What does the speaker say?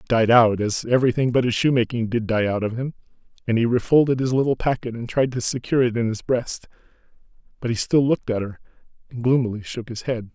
died out, as everything but his shoemaking did die out of him, and he refolded his little packet and tried to secure it in his breast. But he still looked at her and gloomily shook his head.